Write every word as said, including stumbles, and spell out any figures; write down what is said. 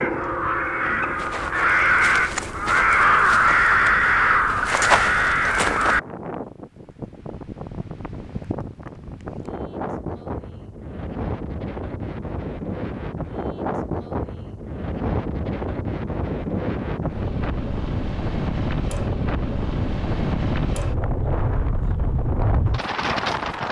(no speech)